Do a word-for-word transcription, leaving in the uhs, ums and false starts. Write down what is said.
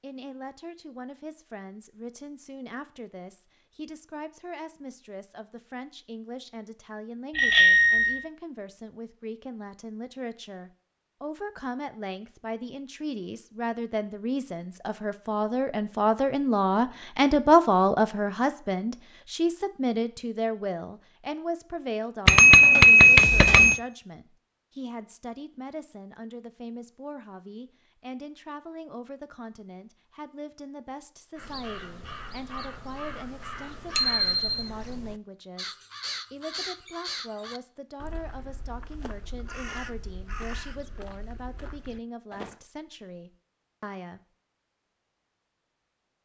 In a letter to one of his friends, written soon after this, he describes her as mistress of the French, English, and Italian languages, and even conversant with Greek and Latin literature. Overcome at length by the entreaties, rather than the reasons, of her father and father-in-law, and above all of her husband, she submitted to their will, and was prevailed on to relinquish her own judgment. He had studied medicine under the famous Boerhaave, and in traveling over the continent had lived in the best society, and had acquired an extensive knowledge of the modern languages. Elizabeth Blackwell was the daughter of a stocking merchant in Aberdeen, where she was born about the beginning of last century.